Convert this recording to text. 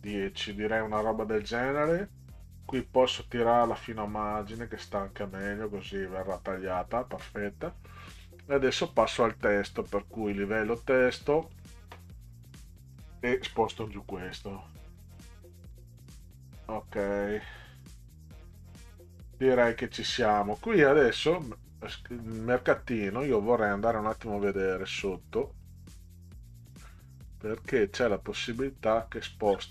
10, direi una roba del genere. Qui posso tirarla fino a margine, che sta anche meglio, così verrà tagliata, perfetta. E adesso passo al testo, per cui livello testo e sposto giù questo. Ok, direi che ci siamo. Qui adesso il mercatino, io vorrei andare un attimo a vedere sotto, perché c'è la possibilità che sposti